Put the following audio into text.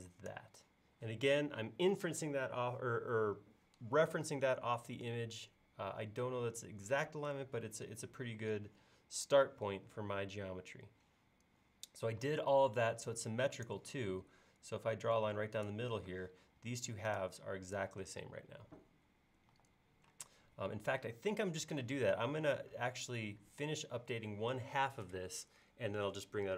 that. And again, I'm inferencing that off, or referencing that off the image. I don't know that's the exact alignment, but it's a pretty good start point for my geometry. So I did all of that, so it's symmetrical too. So if I draw a line right down the middle here, these two halves are exactly the same right now. In fact, I think I'm just going to do that. I'm going to actually finish updating one half of this, and then I'll just bring that